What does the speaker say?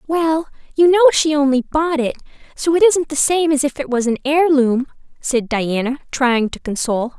Well, you know she only bought it, so it isn't the same as if it was an heirloom, said Diana, trying to console.